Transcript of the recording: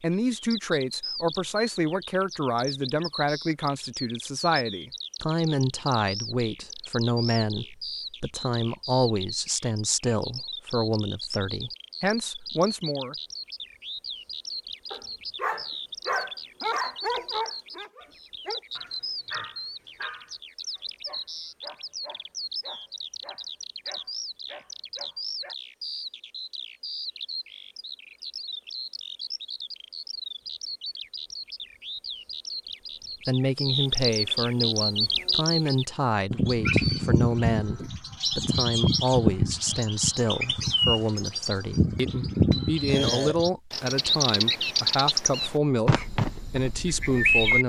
And these two traits are precisely what characterize the democratically constituted society. Time and tide wait for no man, but time always stands still for a woman of 30. Hence, once more, than making him pay for a new one. Time and tide wait for no man, but time always stands still for a woman of 30. Beat in a little at a time, a half cupful milk, and a teaspoonful vanilla.